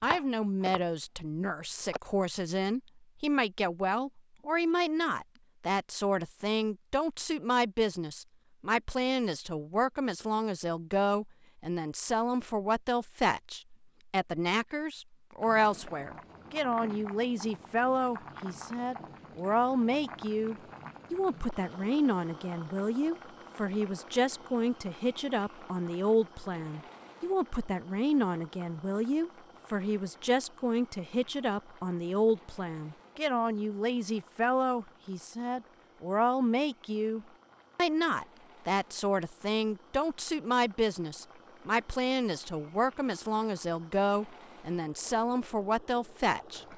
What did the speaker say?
I've no meadows to nurse sick horses in. He might get well, or he might not. That sort of thing don't suit my business. My plan is to work 'em as long as they'll go, and then sell 'em for what they'll fetch, at the knackers or elsewhere." "Get on, you lazy fellow," he said, "or I'll make you." "You won't put that rein on again, will you?" For he was just going to hitch it up on the old plan. "You won't put that rein on again, will you?" For he was just going to hitch it up on the old plan. "Get on, you lazy fellow," he said, "or I'll make you." "Might not. That sort of thing don't suit my business. My plan is to work 'em as long as they'll go, and then sell 'em for what they'll fetch,